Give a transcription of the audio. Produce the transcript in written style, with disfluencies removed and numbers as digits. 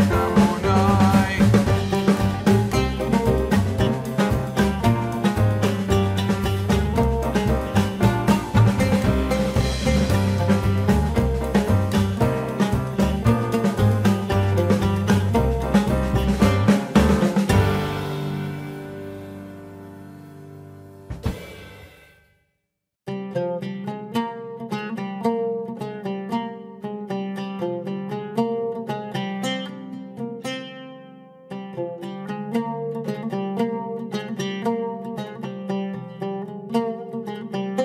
(no speech)